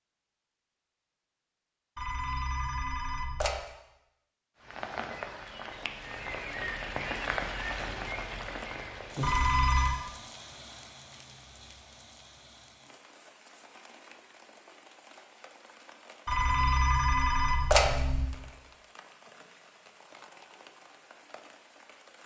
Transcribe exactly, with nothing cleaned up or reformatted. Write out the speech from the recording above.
(no speech)